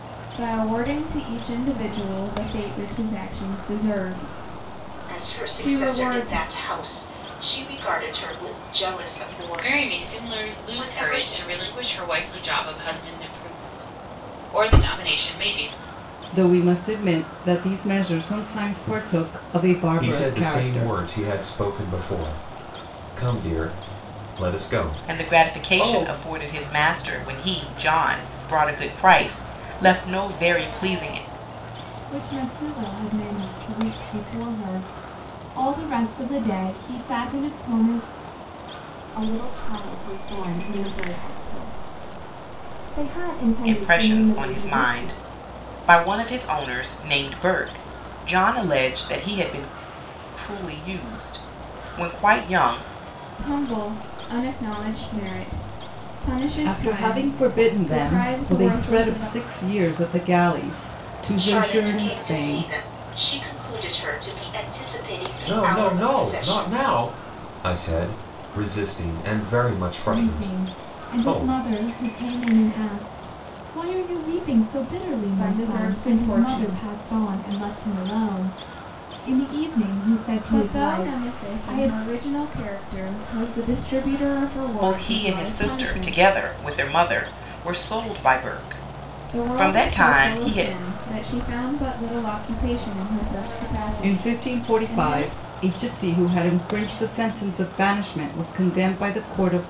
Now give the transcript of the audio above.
by awarding to each individual the fate which his actions deserve. As her successor in that house, she regarded her with jealous abhorrence. Mary may soon lose courage and relinquish her wifely job of husband improvement, or the nomination may be. Though we must admit that these measures sometimes partook of a barbarous character. He said the same words he had spoken before. Come, dear, let us go. And the gratification afforded his master when he, John, brought a good price, left no very pleasing it, which Marsilio had managed to reach before her. All the rest of the day he sat in a corner. A little child was born in the birdhouse hill. They had intended impressions on his mind by one of his owners named Burke. John alleged that he had been cruelly used when quite young. Humble, unacknowledged merit punishes after having forbidden them with a threat of 6 years at the galleys to Charlotte came to see them. She concluded her to be anticipating the hour of possession. Not now, I said, resisting and very much frightened. Weeping, and his mother, who came in and asked, "Why are you weeping so bitterly, my son?" Then his mother passed on and left him alone. In the evening he said to his wife, Nemesis, her original character, was the distributor of her work. Both he and his sister, together with their mother, were sold by Burke. From that time he had that she found but little occupation in her first capacity. In 1545, a gypsy who had infringed the sentence of banishment was condemned by the court of